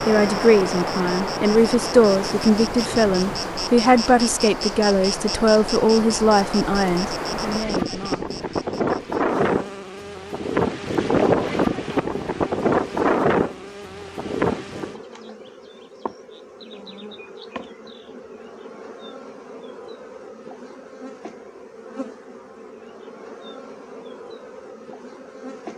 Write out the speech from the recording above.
There are degrees in crime, and Rufus Dawes, the convicted felon, who had but escaped the gallows to toil for all his life in irons, remained not.